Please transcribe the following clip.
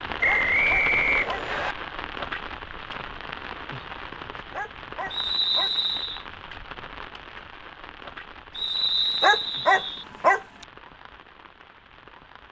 (no speech)